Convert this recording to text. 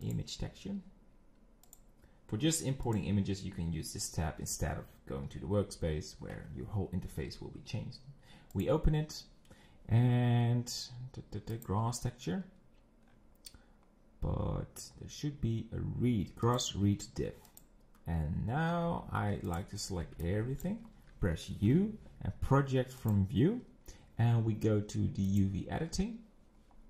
image texture. For just importing images, you can use this tab instead of going to the workspace where your whole interface will be changed. We open it, and the grass texture, but there should be a grass read div. And now I like to select everything, press U and project from view, and we go to the UV editing,